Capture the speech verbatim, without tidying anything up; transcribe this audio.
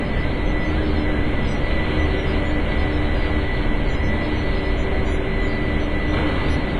(no speech)